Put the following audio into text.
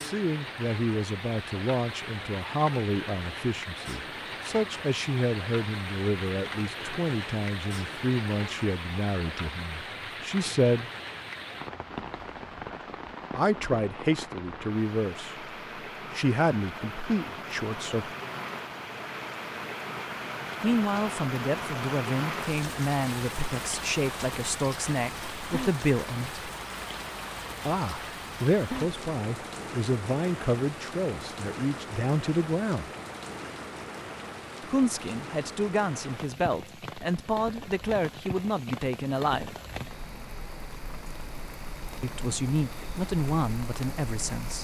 seeing that he was about to launch into a homily on efficiency, such as she had heard him deliver at least 20 times in the 3 months she had been married to him. She said, I tried hastily to reverse. She had me completely short-circuited. Meanwhile, from the depth of the ravine came a man with a pickaxe shaped like a stork's neck with a bill on it. Ah, there, close by, was a vine-covered trellis that reached down to the ground. Coonskin had 2 guns in his belt, and Pod declared he would not be taken alive. It was unique, not in one, but in every sense.